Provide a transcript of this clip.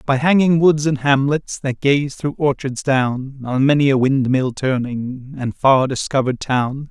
By hanging woods and hamlets that gaze through orchards down on many a windmill turning and far discovered town,